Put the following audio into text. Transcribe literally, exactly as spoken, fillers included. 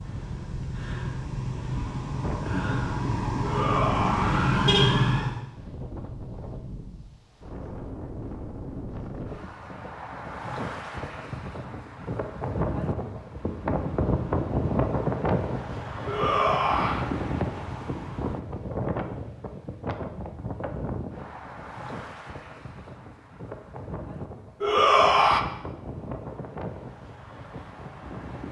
(no speech)